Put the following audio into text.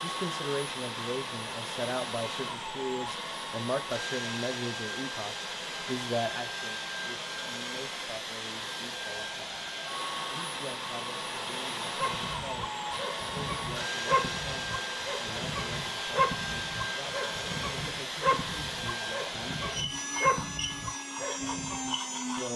This consideration of duration, as set out by certain periods and marked by certain measures or epochs, is that action which most properly we call time. These direct habits of being